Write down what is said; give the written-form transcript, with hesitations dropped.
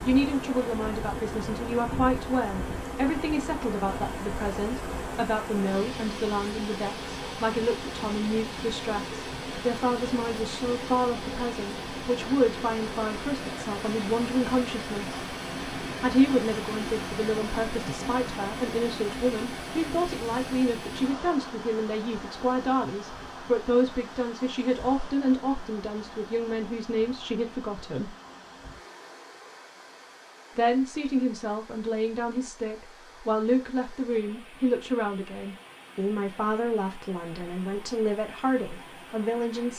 You needn't trouble your mind about business until you are quite well. Everything is settled about that for the present, about the mill and the land and the debts. Maggie looked at Tom in mute distress. Their father's mind was so far off the present, which would, by and by, thrust itself on his wandering consciousness. And he would never go and bid for the mill on purpose to spite her, an innocent woman, who thought it likely enough that she had danced with him in their youth at Squire Darley's, for at those big dances she had often and often danced with young men whose names she had forgotten. Then, seating himself and laying down his stick, while Luke left the room, he looked around again. My father left London and went to live at Harding, a village in